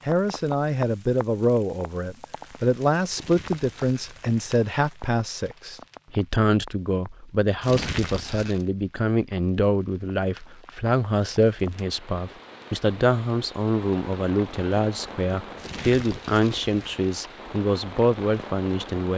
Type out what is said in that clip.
Harris and I had a bit of a row over it, but at last split the difference and said 6:30. He turned to go, but the housekeeper, suddenly becoming endowed with life, flung herself in his path. Mr. Durham's own room overlooked a large square filled with ancient trees. It was both well furnished and well